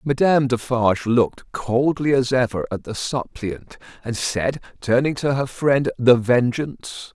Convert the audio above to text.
Madame Defarge looked coldly as ever at the suppliant, and said, turning to her friend, "The vengeance?"